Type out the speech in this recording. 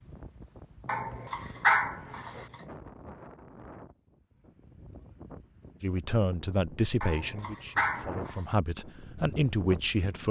She returned to that dissipation which she had followed from habit, and into which she had